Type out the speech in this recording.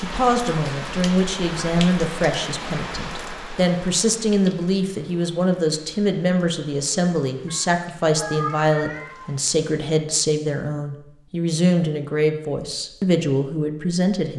He paused a moment, during which he examined afresh his penitent. Then, persisting in the belief that he was one of those timid members of the assembly who sacrificed the inviolate and sacred head to save their own, he resumed in a grave voice, the individual who had presented